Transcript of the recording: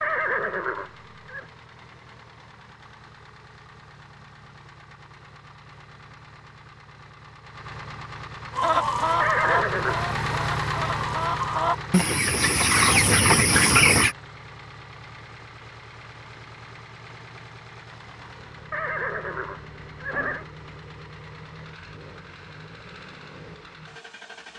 (no speech)